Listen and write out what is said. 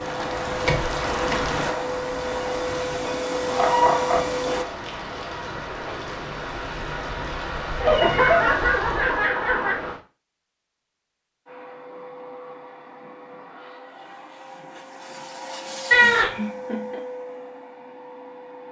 (no speech)